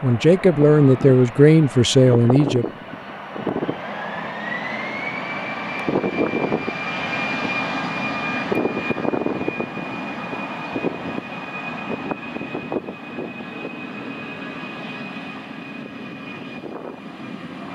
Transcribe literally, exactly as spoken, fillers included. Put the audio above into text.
When Jacob learned that there was grain for sale in Egypt,